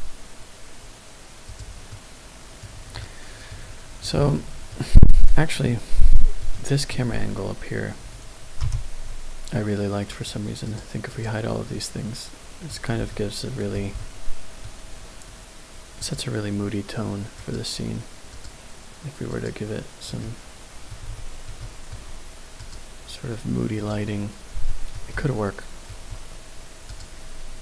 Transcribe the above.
So actually this camera angle up here I really liked for some reason. I think if we hide all of these things, this kind of gives sets a really moody tone for this scene. If we were to give it some sort of moody lighting, it could work.